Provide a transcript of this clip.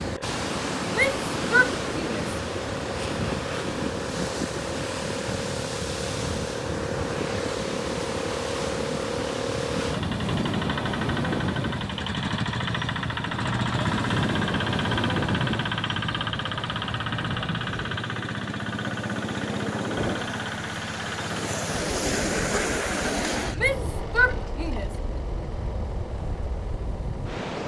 (no speech)